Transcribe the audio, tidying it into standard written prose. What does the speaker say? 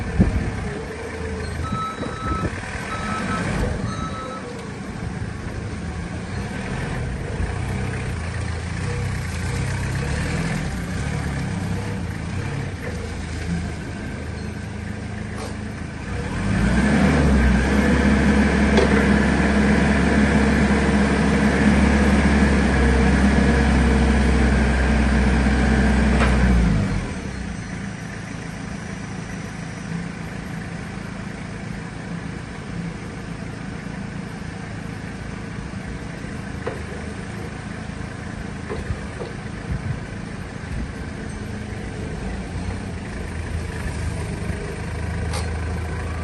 (no speech)